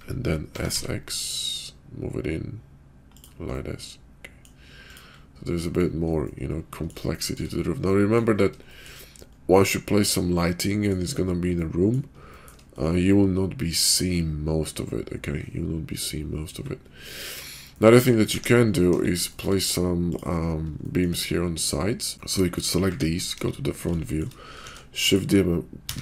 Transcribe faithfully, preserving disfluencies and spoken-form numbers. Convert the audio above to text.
and then S X, move it in like this. Okay. So there's a bit more, you know, complexity to the roof. Now remember that once you place some lighting and it's gonna be in a room, uh, you will not be seeing most of it. Okay, you will not be seeing most of it. Another thing that you can do is place some um, beams here on the sides. So you could select these, go to the front view, shift them,